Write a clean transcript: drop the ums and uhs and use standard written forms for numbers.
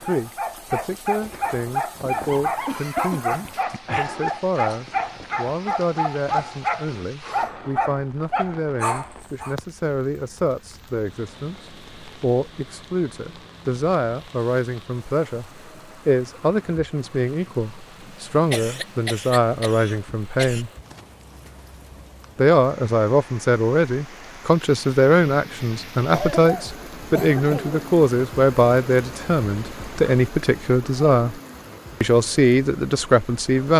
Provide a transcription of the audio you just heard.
3. Particular things I call contingent insofar as, while regarding their essence only, we find nothing therein which necessarily asserts their existence or excludes it. Desire arising from pleasure is, other conditions being equal, stronger than desire arising from pain. They are, as I have often said already, conscious of their own actions and appetites, but ignorant of the causes whereby they are determined to any particular desire. We shall see that the discrepancy vanishes.